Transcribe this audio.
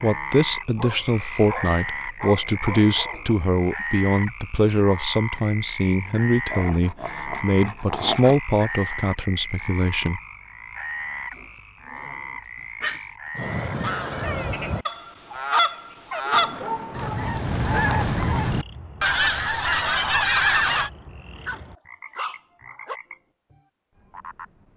what this additional fortnight was to produce to her beyond the pleasure of sometimes seeing Henry Tilney made but a small part of Catherine's speculation.